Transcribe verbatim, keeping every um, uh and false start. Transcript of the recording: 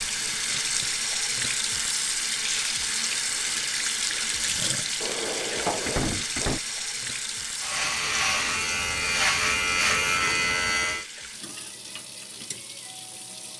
(no speech)